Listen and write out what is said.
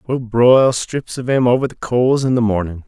We'll broil strips of him over the coals in the morning.